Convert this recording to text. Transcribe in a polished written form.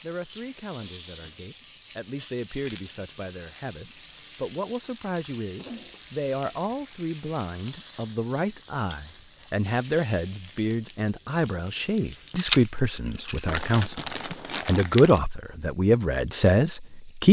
There are 3 calendars at our gate. At least they appear to be such by their habits. But what will surprise you is, they are all 3 blind of the right eye, and have their heads, beards, and eyebrows shaved. Discreet persons with our counsel, and a good author that we have read says, "Keep